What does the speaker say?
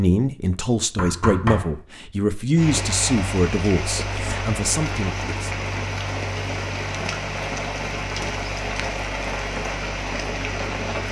In Tolstoy's great novel, he refused to sue for a divorce, and for something like this.